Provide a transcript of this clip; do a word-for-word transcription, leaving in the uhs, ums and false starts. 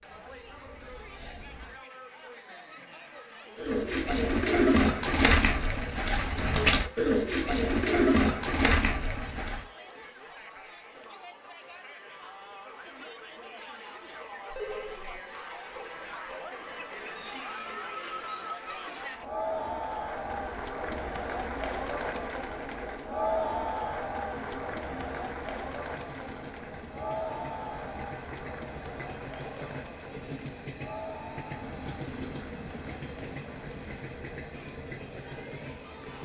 (no speech)